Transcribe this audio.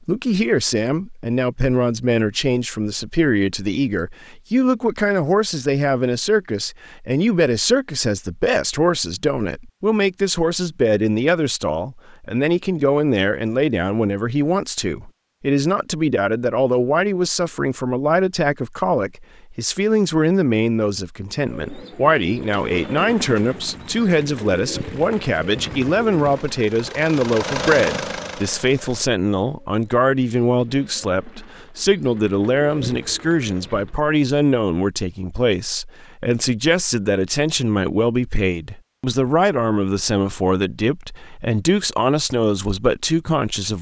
"Looky here, Sam," and now Penrod's manner changed from the superior to the eager. "You look what kind of horses they have in a circus, and you bet a circus has the best horses, don't it? We'll make this horse's bed in the other stall, and then he can go in there and lay down whenever he wants to." It is not to be doubted that although Whitey was suffering from a light attack of colic, his feelings were in the main those of contentment. Whitey now ate 9 turnips, 2 heads of lettuce, 1 cabbage, 11 raw potatoes, and the loaf of bread. This faithful sentinel, on guard even while Duke slept, signaled that alarums and excursions by parties unknown were taking place, and suggested that attention might well be paid. It was the right arm of the semaphore that dipped, and Duke's honest nose was but too conscious of